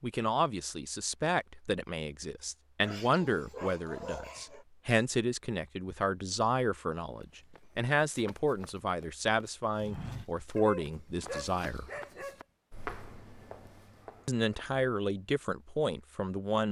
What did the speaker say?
we can obviously suspect that it may exist and wonder whether it does. Hence, it is connected with our desire for knowledge and has the importance of either satisfying or thwarting this desire. This is an entirely different point from the one